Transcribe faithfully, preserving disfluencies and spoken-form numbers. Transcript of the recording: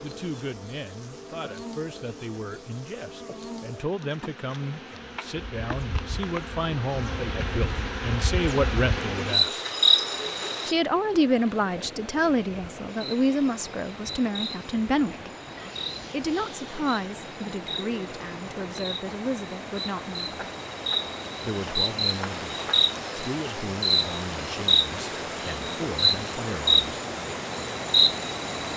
The two good men thought at first that they were in jest, and told them to come sit down, see what fine homes they had built, and say what rent they would ask. She had already been obliged to tell Lady Russell that Louisa Musgrove was to marry Captain Benwick. It did not surprise, but it grieved Anne to observe that Elizabeth would not know her. There were twelve men in the boat, three of whom were bound in chains, and four had firearms.